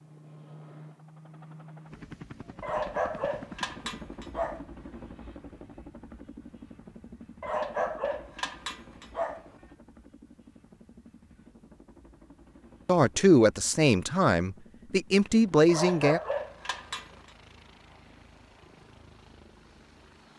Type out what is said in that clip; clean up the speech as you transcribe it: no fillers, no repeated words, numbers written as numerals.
Saw too at the same time the empty blazing gas.